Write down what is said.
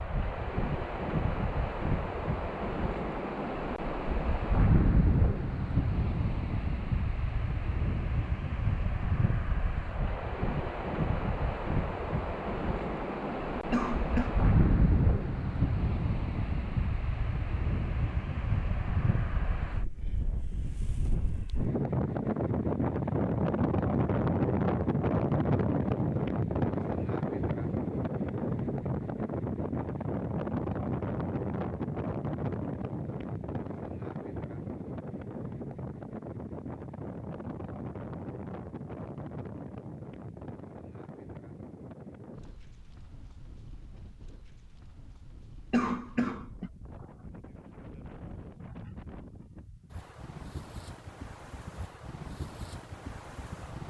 (no speech)